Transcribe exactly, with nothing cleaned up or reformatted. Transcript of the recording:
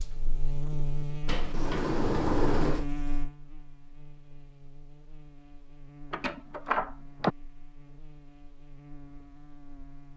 (no speech)